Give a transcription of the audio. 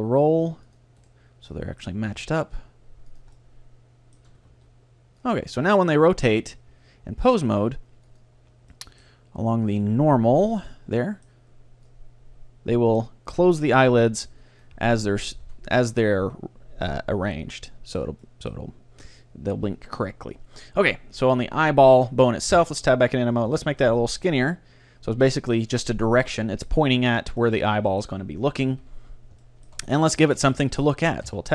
roll. So they're actually matched up. Okay, so now when they rotate in pose mode along the normal there, they will close the eyelids as they're arranged. So they'll blink correctly. Okay, so on the eyeball bone itself, let's tab back in Animo. Let's make that a little skinnier. So it's basically just a direction. It's pointing at where the eyeball is going to be looking. And let's give it something to look at. So we'll tab